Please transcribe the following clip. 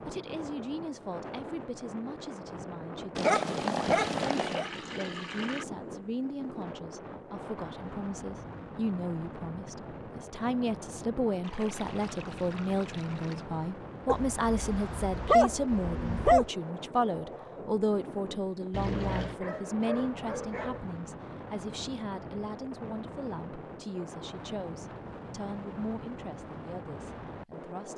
But it is Eugenia's fault every bit as much as it is mine should there be where Eugenia sat serenely unconscious of forgotten promises. You know you promised. There's time yet to slip away and post that letter before the mail train goes by. What Miss Allison had said pleased him more than the fortune which followed, although it foretold a long life full of as many interesting happenings as if she had Aladdin's wonderful lamp to use as she chose, turned with more interest than the others, and thrust